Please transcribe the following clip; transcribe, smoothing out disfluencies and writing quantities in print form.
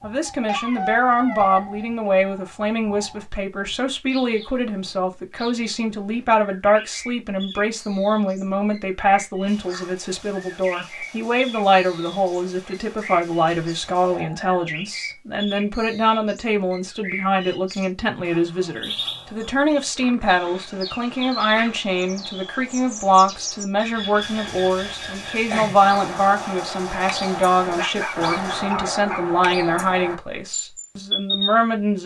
Of this commission, the bare-armed Bob, leading the way with a flaming wisp of paper, so speedily acquitted himself that Cozy seemed to leap out of a dark sleep and embrace them warmly the moment they passed the lintels of its hospitable door. He waved the light over the hole as if to typify the light of his scholarly intelligence, and then put it down on the table and stood behind it looking intently at his visitors. To the turning of steam paddles, to the clinking of iron chain, to the creaking of blocks, to the measured working of oars, to the occasional violent barking of some passing dog on shipboard who seemed to scent them lying in their hiding place, and the myrmidons